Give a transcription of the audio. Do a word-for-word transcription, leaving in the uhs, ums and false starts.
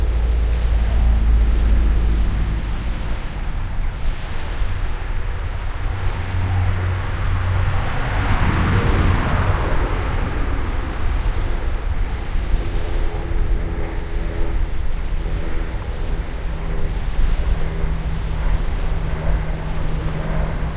(no speech)